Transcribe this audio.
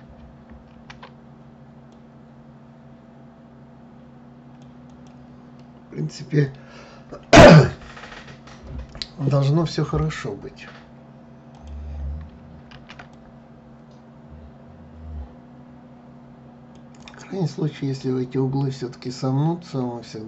В принципе, должно все хорошо быть. В крайнем случае, если эти углы все-таки сомнутся, мы всегда